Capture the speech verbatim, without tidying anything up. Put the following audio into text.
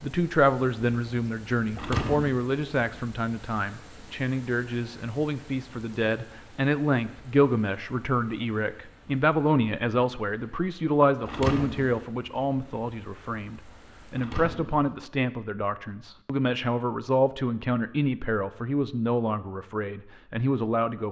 The two travelers then resume their journey, performing religious acts from time to time, chanting dirges and holding feasts for the dead, and at length Gilgamesh returned to Erech. In Babylonia, as elsewhere, the priests utilized a floating material from which all mythologies were framed, and impressed upon it the stamp of their doctrines. Gilgamesh, however, resolved to encounter any peril, for he was no longer afraid, and he was allowed to go